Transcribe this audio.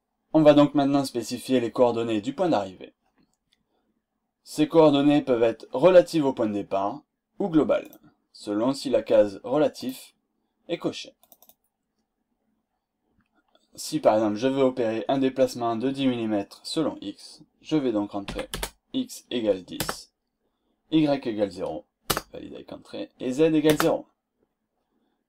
On va donc maintenant spécifier les coordonnées du point d'arrivée. Ces coordonnées peuvent être relatives au point de départ ou globales, selon si la case relatif est cochée. Si par exemple je veux opérer un déplacement de 10 mm selon x, je vais donc rentrer x égale 10, y égale 0, valide avec entrée, et z égale 0.